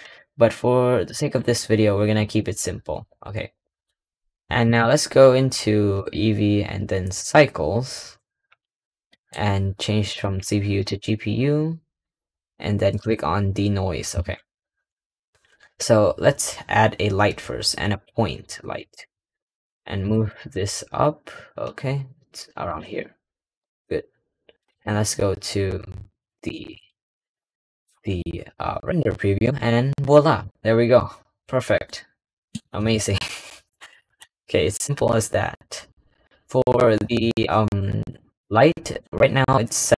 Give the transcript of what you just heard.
But for the sake of this video, we're gonna keep it simple. Okay. And now let's go into EV and then cycles and change from CPU to GPU and then click on denoise. Okay. So let's add a light first and a point light and move this up. Okay. It's around here. Good. And let's go to the render preview and voila, there we go. Perfect. Amazing. Okay, it's simple as that. For the light, right now it's set